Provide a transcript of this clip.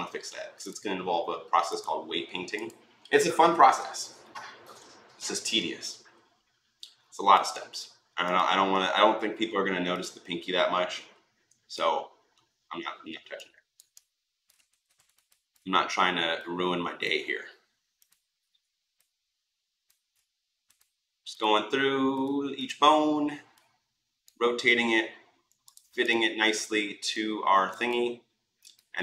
I'll fix that because it's going to involve a process called weight painting. It's a fun process. It's just tedious. It's a lot of steps. I don't think people are going to notice the pinky that much. So I'm not touching it. I'm not trying to ruin my day here. Just going through each bone, rotating it, fitting it nicely to our thingy.